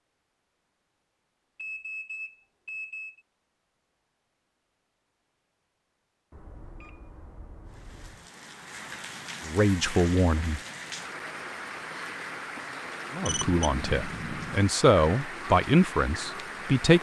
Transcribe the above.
Rageful warning. Oh, Kulon tip. And so, by inference, be taken